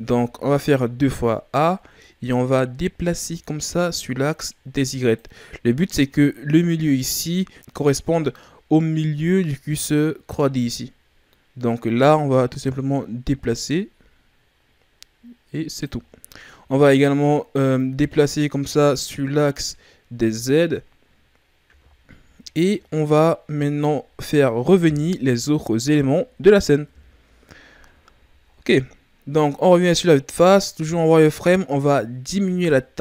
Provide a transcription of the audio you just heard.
Donc on va faire 2 fois A et on va déplacer comme ça sur l'axe des Y. Le but c'est que le milieu ici corresponde au milieu du curseur croisé ici. Donc là on va tout simplement déplacer et c'est tout. On va également déplacer comme ça sur l'axe des Z. Et on va maintenant faire revenir les autres éléments de la scène. Ok, donc on revient sur la face, toujours en wireframe, on va diminuer la taille